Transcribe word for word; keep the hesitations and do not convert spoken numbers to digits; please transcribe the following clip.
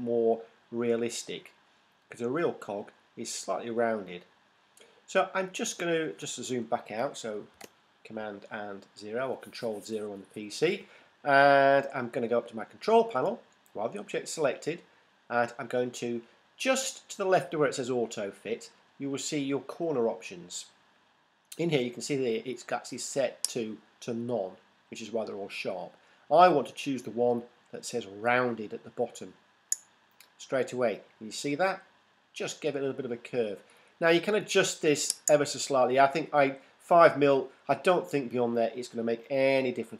more realistic, because a real cog is slightly rounded. So I'm just going to just zoom back out, so Command and zero or Control zero on the P C, and I'm going to go up to my control panel while the object's selected, and I'm going to, just to the left of where it says auto fit, you will see your corner options. In here you can see that it's actually set to, to none, which is why they're all sharp. I want to choose the one that says rounded at the bottom. Straight away, you see that? Just give it a little bit of a curve. Now you can adjust this ever so slightly. I think I five mil, I don't think beyond there it's going to make any difference